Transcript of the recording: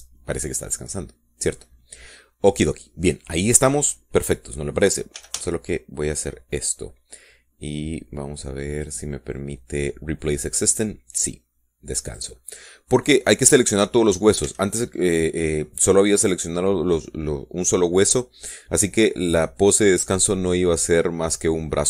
Parece que está descansando, ¿cierto? Okidoki. Bien, ahí estamos perfectos, ¿no le parece? Solo que voy a hacer esto. Y vamos a ver si me permite Replace Existing. Sí, descanso. Porque hay que seleccionar todos los huesos. Antes solo había seleccionado un solo hueso. Así que la pose de descanso no iba a ser más que un brazo